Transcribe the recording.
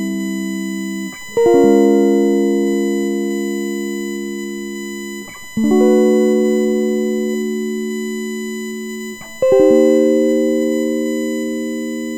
(no speech)